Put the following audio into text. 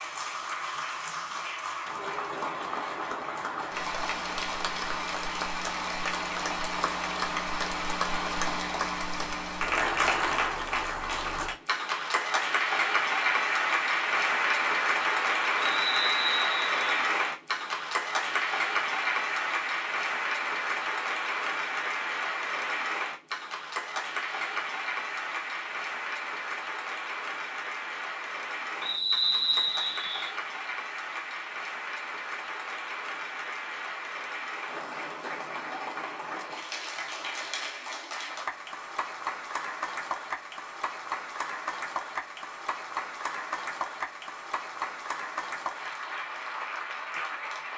(no speech)